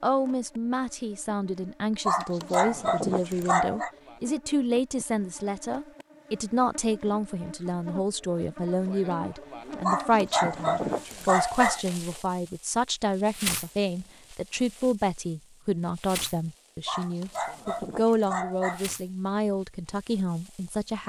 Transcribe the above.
"Oh, Miss Mattie," sounded an anxious little voice at the delivery window. "Is it too late to send this letter?" It did not take long for him to learn the whole story of her lonely ride and the fright she had had, for his questions were fired with such directness of aim that truthful Betty could not dodge them. She knew who could go along the road whistling "My Old Kentucky Home" in such a